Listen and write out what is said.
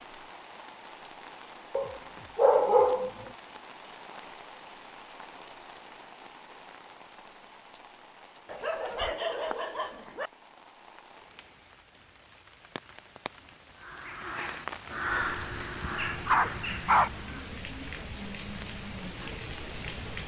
(no speech)